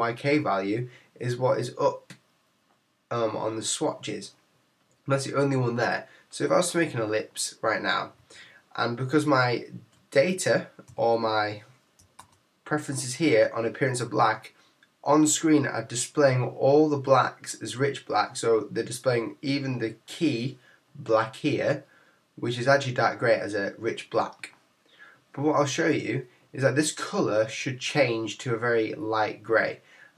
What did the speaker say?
YK value is what is up on the swatches. That's the only one there. So if I was to make an ellipse right now, and because my data or my preferences here on appearance of black on screen are displaying all the blacks as rich black, so they're displaying even the key black here, which is actually dark grey, as a rich black. But what I'll show you is that this colour should change to a very light grey,